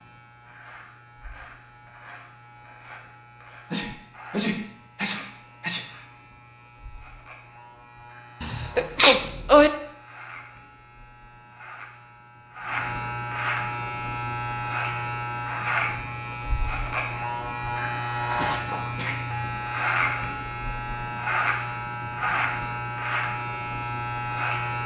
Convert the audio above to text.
(no speech)